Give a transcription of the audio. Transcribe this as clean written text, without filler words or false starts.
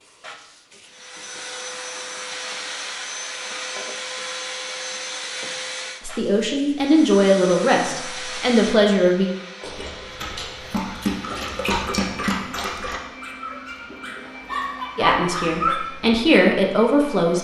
The ocean and enjoy a little rest and the pleasure of being the atmosphere. And here it overflows